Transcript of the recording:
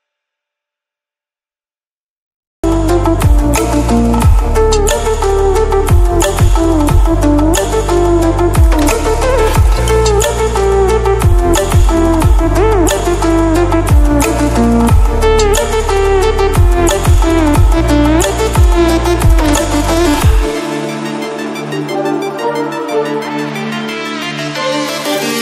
(no speech)